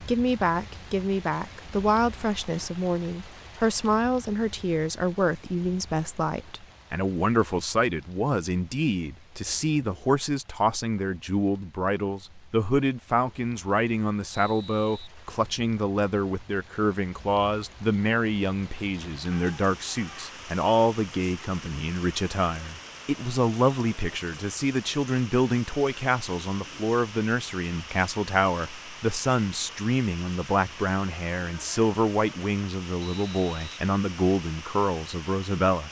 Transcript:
Give me back the wild freshness of morning. Her smiles and her tears are worth evening's best light. And a wonderful sight it was, indeed, to see the horses tossing their jeweled bridles, the hooded falcons riding on the saddlebow, clutching the leather with their curving claws, the merry young pages in their dark suits, and all the gay company in rich attire. It was a lovely picture to see the children building toy castles on the floor of the nursery in Castle Tower, the sun streaming on the black-brown hair and silver-white wings of the little boy, and on the golden curls of Rosabella.